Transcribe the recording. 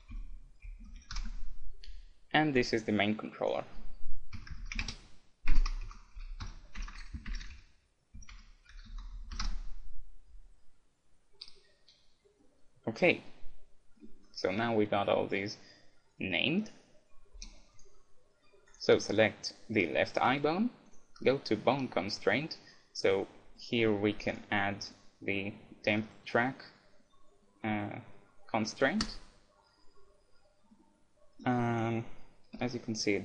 And this is the main controller. Okay, so now we got all these named. So select the left eye bone, go to bone constraint. So here we can add the temp track constraint. As you can see,